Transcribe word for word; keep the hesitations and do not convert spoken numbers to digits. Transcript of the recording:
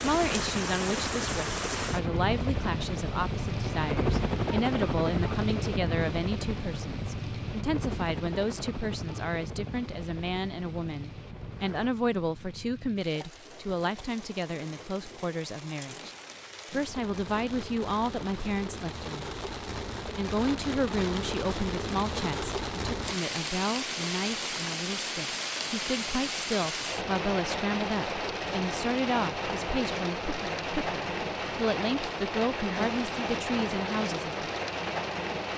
Smaller issues on which this rests are the lively clashes of opposite desires, inevitable in the coming together of any two persons, intensified when those two persons are as different as a man and a woman, and unavoidable for two committed to a lifetime together in the close quarters of marriage. First I will divide with you all that my parents left me. And going to her room, she opened a small chest, and took from it a bell, a knife, and a little stick. He stood quite still while Bella scrambled up, and started off, his pace growing quicker and quicker, till at length the girl could hardly see the trees and houses ahead.